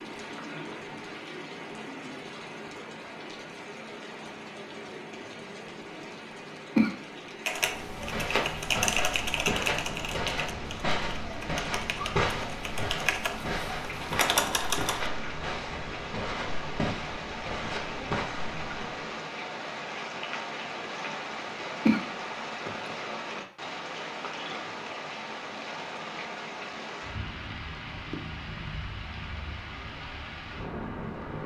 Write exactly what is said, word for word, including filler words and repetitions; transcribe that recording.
(no speech)